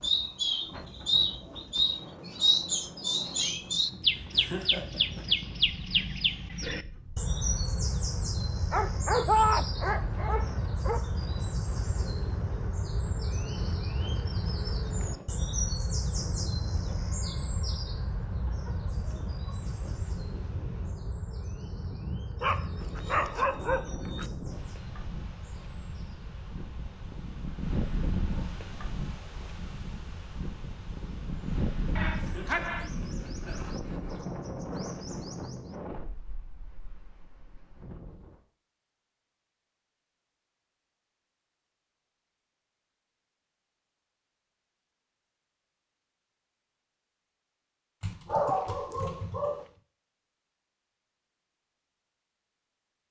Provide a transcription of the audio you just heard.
(no speech)